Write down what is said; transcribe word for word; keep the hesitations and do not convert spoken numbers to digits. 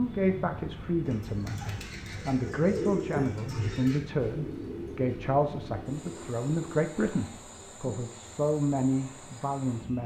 gave back its freedom to man, and the grateful general, in return, gave Charles the Second the throne of Great Britain, for so many valiant men.